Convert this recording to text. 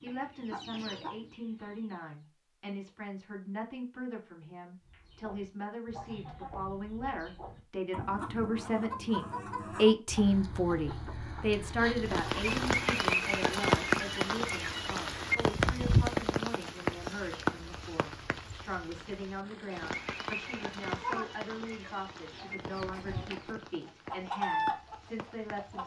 He left in the summer of 1839, and his friends heard nothing further from him till his mother received the following letter dated October 17, 1840. They had started about 8 in the evening and it was, as the movement started, fully 3 o'clock in the morning when they emerged from the forest. Strong was sitting on the ground, for she was now so utterly exhausted she could no longer keep her feet, and had, since they left the